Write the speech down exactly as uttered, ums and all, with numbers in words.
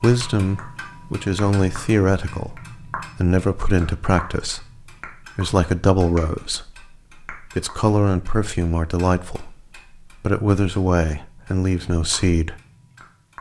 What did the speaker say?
Wisdom which is only theoretical and never put into practice is like a double rose. Its color and perfume are delightful, but it withers away and leaves no seed.